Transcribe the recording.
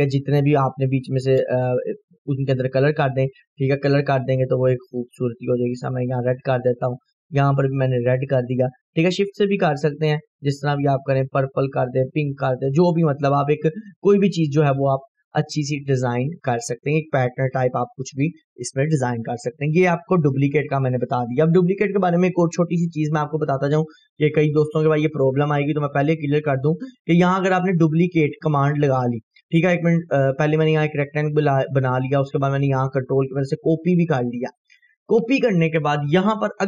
जितने भी आपने बीच में से उनके अंदर कलर कर दें, ठीक है। कलर कर देंगे तो वो एक खूबसूरती हो जाएगी। मैं यहाँ रेड कर देता हूँ, यहाँ पर भी मैंने रेड कर दिया, ठीक है। शिफ्ट से भी कर सकते हैं, जिस तरह भी आप करें, पर्पल कर दें, पिंक कर दें, जो भी मतलब आप एक कोई भी चीज जो है वो आप अच्छी सी डिजाइन कर सकते हैं। एक पैटर्न टाइप आप कुछ भी इसमें डिजाइन कर सकते हैं। ये आपको डुप्लीकेट का मैंने बता दिया। अब डुप्लीकेट के बारे में एक और छोटी सी चीज मैं आपको बताता जाऊं कि कई दोस्तों के भाई ये प्रॉब्लम आएगी, तो मैं पहले क्लियर कर दूं कि यहाँ अगर आपने डुप्लीकेट कमांड लगा ली, ठीक है, एक मिनट पहले मैंने यहाँ एक रेक्टेंगल बना लिया, उसके बाद मैंने यहाँ कंट्रोल की वजह से कॉपी भी कर लिया। कॉपी करने के बाद यहाँ पर